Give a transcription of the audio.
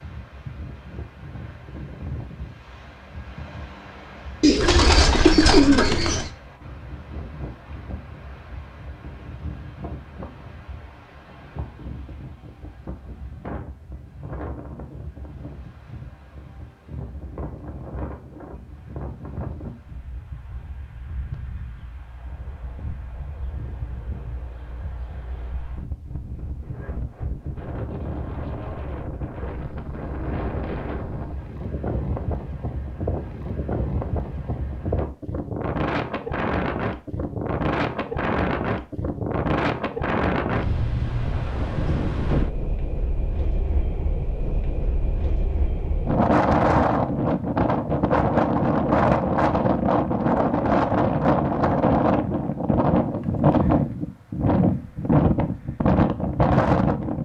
(no speech)